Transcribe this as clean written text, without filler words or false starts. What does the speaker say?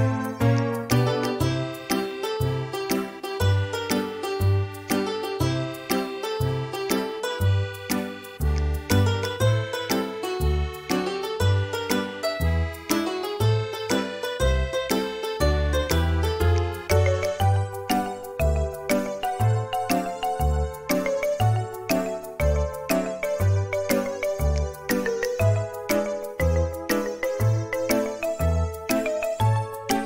(no speech)